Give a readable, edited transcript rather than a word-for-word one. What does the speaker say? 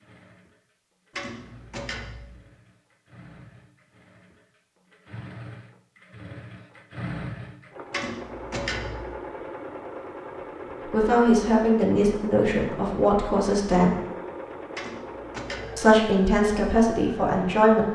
without his having the least notion of what causes them such intense capacity for enjoyment.